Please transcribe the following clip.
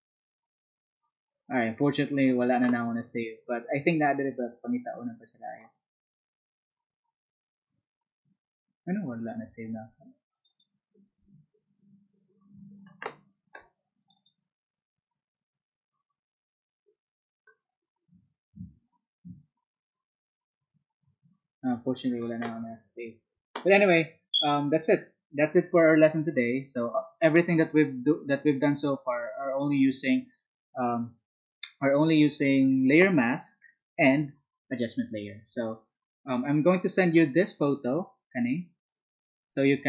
Alright, fortunately, wala na ako na save. But I think na dito pangitao na pa sila. Ano wala na save na ako? Unfortunately, wala na ako na save. But anyway, that's it. That's it for our lesson today. So everything that we've done so far are only using layer mask and adjustment layer. So I'm going to send you this photo, Kani, so you can